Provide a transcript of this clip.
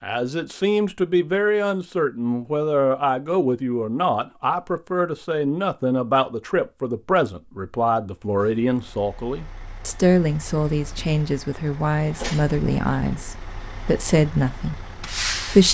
As it seems to be very uncertain whether I go with you or not, I prefer to say nothing about the trip for the present," replied the Floridian sulkily. Sterling saw these changes with her wise, motherly eyes, but said nothing.